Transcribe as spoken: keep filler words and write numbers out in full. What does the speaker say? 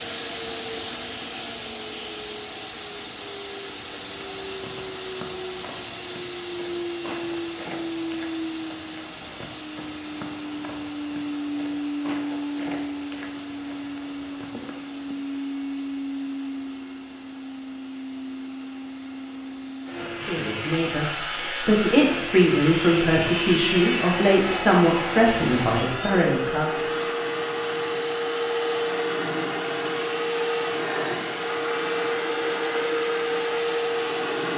Neighbour, but its freedom from persecution of late somewhat threatened by the Sparrow Club.